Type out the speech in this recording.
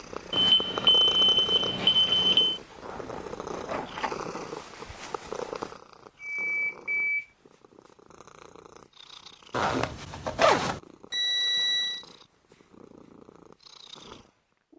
(no speech)